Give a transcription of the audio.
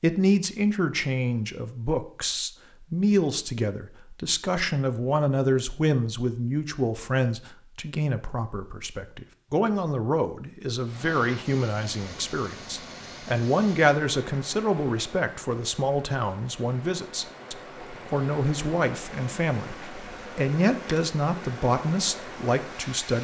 It needs interchange of books, meals together, discussion of one another's whims with mutual friends to gain a proper perspective. Going on the road is a very humanizing experience, and one gathers a considerable respect for the small towns one visits, or know his wife and family. And yet does not the botanist like to study